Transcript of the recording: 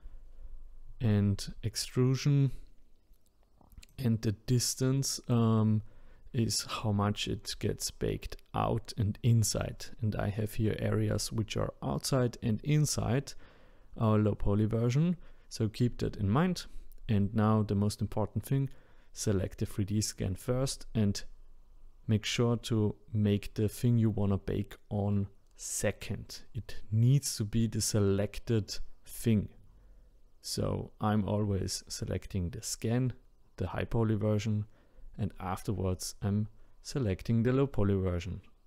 and extrusion, and the distance is how much it gets baked out and inside. And I have here areas which are outside and inside our low poly version, so keep that in mind. And now the most important thing, select the 3D scan first and make sure to make the thing you want to bake on second. It needs to be the selected thing. So I'm always selecting the scan, the high poly version, and afterwards I'm selecting the low poly version.